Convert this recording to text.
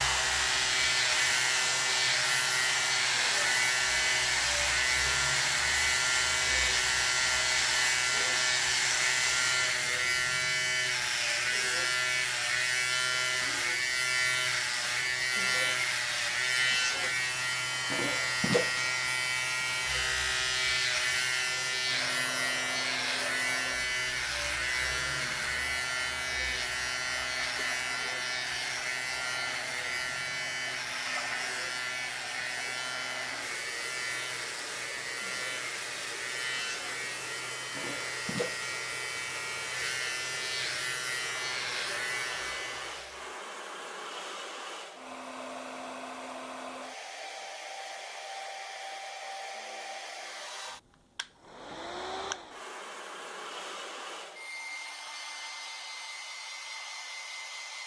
(no speech)